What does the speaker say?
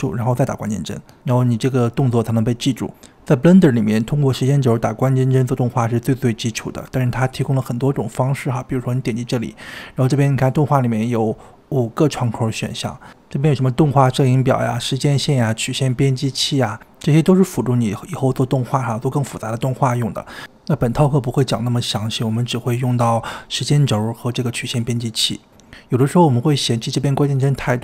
然后再打关键帧，然后你这个动作才能被记住。在 Blender 里面，通过时间轴打关键帧做动画是最基础的，但是它提供了很多种方式哈，比如说你点击这里，然后这边你看动画里面有5个窗口选项，这边有什么动画摄影表呀、时间线呀、曲线编辑器呀，这些都是辅助你以后做动画哈，做更复杂的动画用的。那本套课不会讲那么详细，我们只会用到时间轴和这个曲线编辑器。有的时候我们会嫌弃这边关键帧太多。